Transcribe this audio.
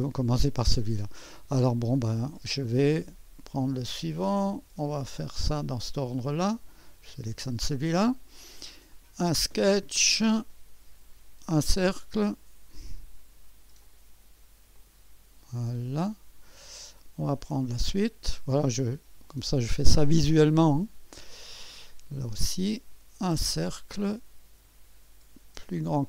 On va commencer par celui-là. Alors bon, je vais prendre le suivant. On va faire ça dans cet ordre-là. Je sélectionne celui-là. Un sketch, un cercle. Voilà. On va prendre la suite. Voilà, comme ça je fais ça visuellement. Là aussi, un cercle plus grand